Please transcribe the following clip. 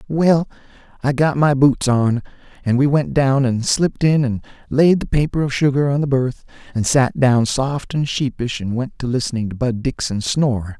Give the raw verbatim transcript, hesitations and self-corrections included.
Well, I got my boots on, and we went down and slipped in and laid the paper of sugar on the berth and sat down soft and sheepish and went to listening to Bud Dixon snore.